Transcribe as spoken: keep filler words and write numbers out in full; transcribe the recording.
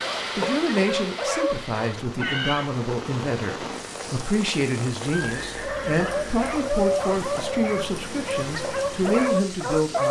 The human nation sympathized with the indomitable inventor, appreciated his genius, and promptly poured forth a stream of subscriptions to enable him to build